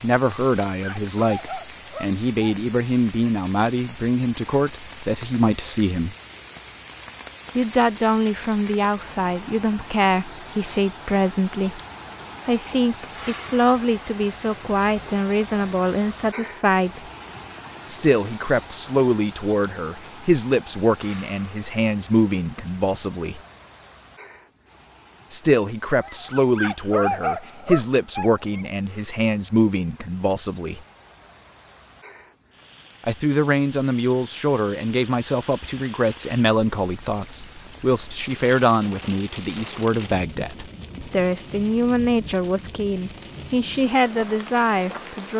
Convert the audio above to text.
never heard I of his like. And he bade Ibrahim bin al-Mahdi bring him to court, that he might see him. You judge only from the outside, you don't care, he said presently. I think it's lovely to be so quiet and reasonable and satisfied. Still he crept slowly toward her, his lips working and his hands moving convulsively. Still he crept slowly toward her, his lips working and his hands moving convulsively. I threw the reins on the mule's shoulder and gave myself up to regrets and melancholy thoughts, whilst she fared on with me to the eastward of Baghdad. The interest in human nature was keen, and she had a desire to draw